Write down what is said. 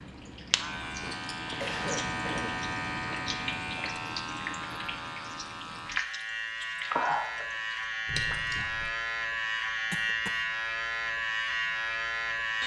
(no speech)